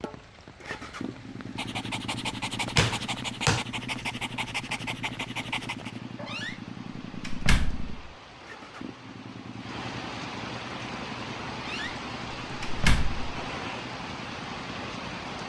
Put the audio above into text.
(no speech)